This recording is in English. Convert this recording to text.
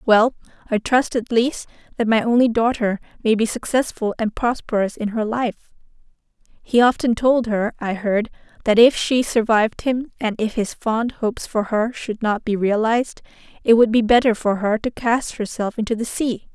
Well, I trust at least that my only daughter may be successful and prosperous in her life. He often told her, I heard, that if she survived him and if his fond hopes for her should not be realized, it would be better for her to cast herself into the sea.